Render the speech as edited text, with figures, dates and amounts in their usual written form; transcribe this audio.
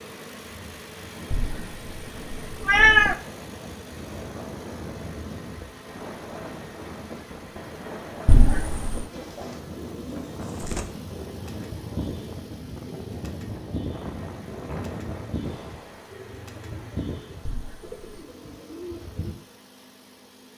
(no speech)